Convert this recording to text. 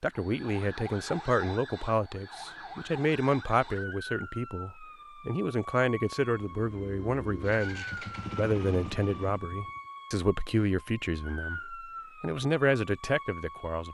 Dr. Wheatley had taken some part in local politics, which had made him unpopular with certain people, and he was inclined to consider the burglary one of revenge rather than intended robbery. This is what peculiar features in them, and it was never as a detective that Quarles